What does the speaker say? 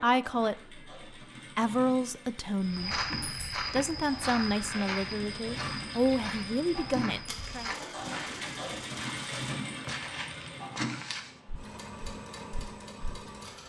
I call it Averil's Atonement. Doesn't that sound nice and alliterative? Oh, have you really begun it?